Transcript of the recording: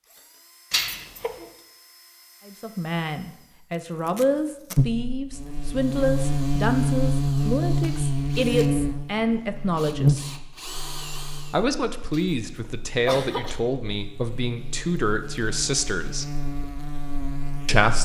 Types of man as robbers, thieves, swindlers, dunces, lunatics, idiots, and ethnologists. I was much pleased with the tale that you told me of being tutor to your sisters. Chaste